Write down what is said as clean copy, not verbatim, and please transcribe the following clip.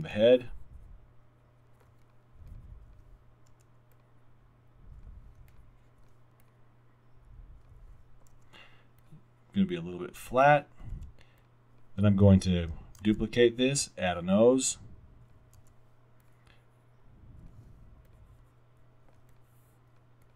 ahead. Going to be a little bit flat. Then I'm going to duplicate this, add a nose.